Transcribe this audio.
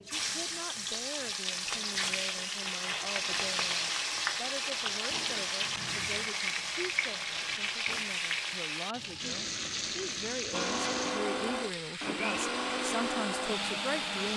She could not bear the impending weight on her mind all the day long. But as if the worst over, the day became peaceful and simple never. You're lively, girl. She's very earnest, very eager in all she does. Sometimes talks a great deal